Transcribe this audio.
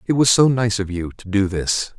It was so nice of you to do this.